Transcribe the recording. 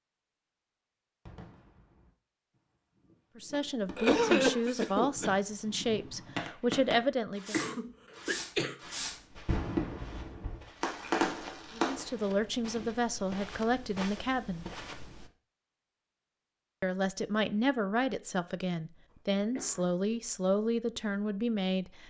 Procession of boots and shoes of all sizes and shapes, which had evidently been to the lurchings of the vessel had collected in the cabin, lest it might never right itself again. Then, slowly, slowly the turn would be made,